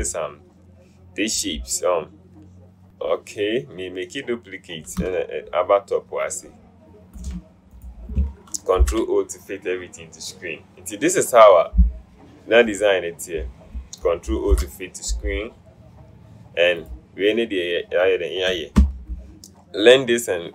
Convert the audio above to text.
these shapes. Okay, me make it duplicate about top was Control O to fit everything to screen. This is how I now design it here. Control O to fit to screen, and we need the learn this and